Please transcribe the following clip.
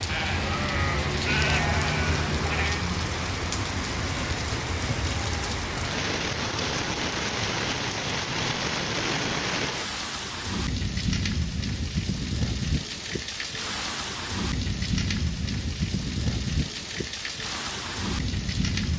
(no speech)